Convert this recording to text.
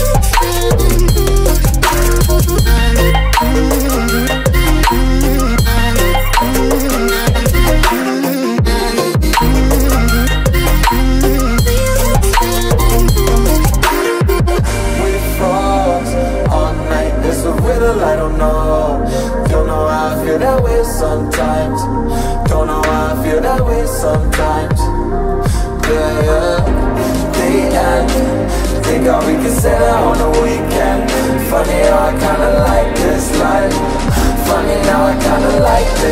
I don't know how I feel that way sometimes. Don't know how I feel that way sometimes. Yeah, yeah. The end. Think all we can set out on the weekend. Funny how I kinda like this life. Funny how I kinda like this.